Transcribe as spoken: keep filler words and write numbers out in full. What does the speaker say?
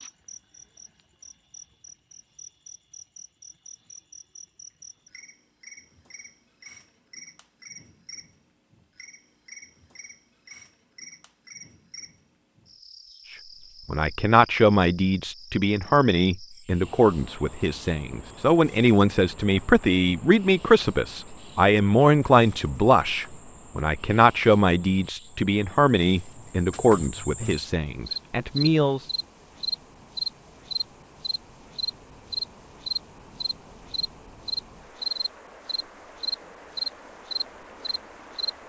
when I cannot show my deeds to be in harmony in accordance with his sayings. So when anyone says to me, "Prithi, read me Chrysippus," I am more inclined to blush when I cannot show my deeds to be in harmony in accordance with his sayings. At meals,